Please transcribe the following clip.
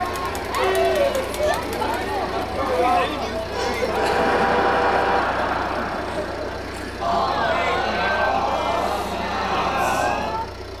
(no speech)